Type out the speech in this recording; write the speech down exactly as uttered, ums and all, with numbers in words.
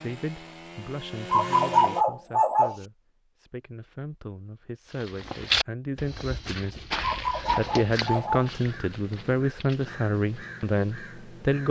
David, blushing presumably to himself further, spake in a firm tone of his services and disinterestedness, that he had been contented with a very slender salary. Then, tell